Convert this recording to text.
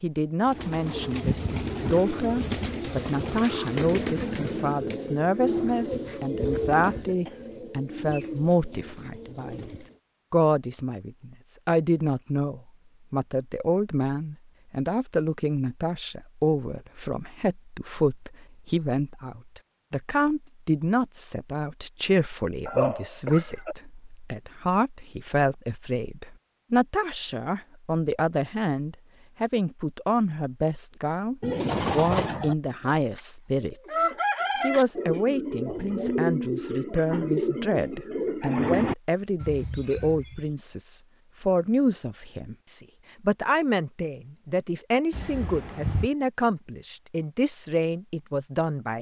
He did not mention this to his daughter, but Natasha noticed her father's nervousness and anxiety and felt mortified by it. "God is my witness, I did not know," muttered the old man, and after looking Natasha over from head to foot, he went out. The Count did not set out cheerfully on this visit. At heart he felt afraid. Natasha, on the other hand, having put on her best gown, was in the highest spirits. He was awaiting Prince Andrew's return with dread, and went every day to the old princess for news of him. But I maintain that if anything good has been accomplished in this reign, it was done by